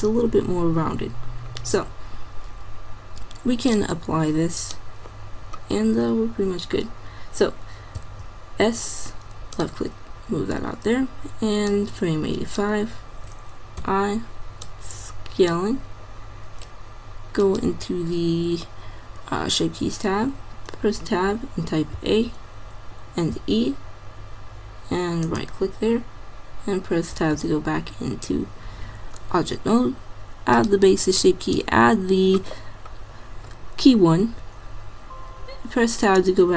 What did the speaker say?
a little bit more rounded. So we can apply this, and we're pretty much good. So S, left click, move that out there, and frame 85, I, scaling, go into the shape keys tab, press tab and type A and E, and right click there and press tab to go back into object mode, add the basis shape key, add the key 1, press tab to go back